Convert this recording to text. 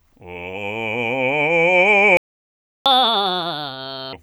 (no speech)